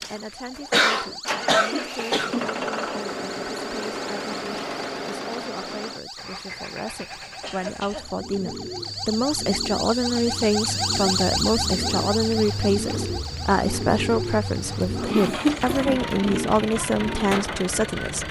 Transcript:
An attentive voter administers the voting and anticipates every wish is also a favorite with the thoracic when out for dinner. The most extraordinary things from the most extraordinary places are a special preference with him. Everything in his organism tends to suddenness.